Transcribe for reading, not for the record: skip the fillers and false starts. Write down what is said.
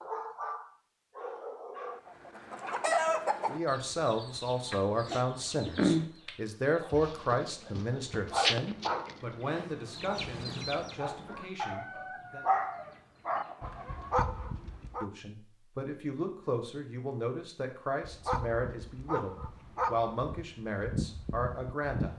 We ourselves also are found sinners. Is therefore Christ the minister of sin? But when the discussion is about justification, but if you look closer, you will notice that Christ's merit is belittled, while monkish merits are aggrandized.